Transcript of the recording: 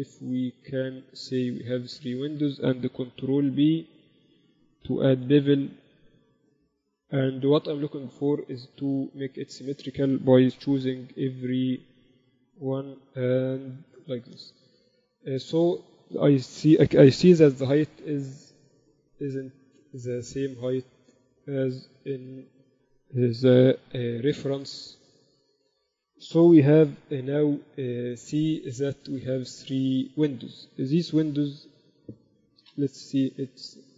if we can say we have 3 windows and Control B to add bevel, and what I'm looking for is to make it symmetrical by choosing every one and like this. So I see that the height isn't the same height as in the reference. So we have now see that we have 3 windows. These windows, let's see, it's